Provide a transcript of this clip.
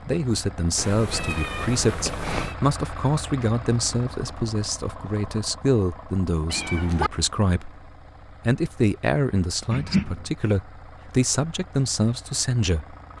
They who set themselves to give precepts must of course regard themselves as possessed of greater skill than those to whom they prescribe. And if they err in the slightest particular, they subject themselves to censure,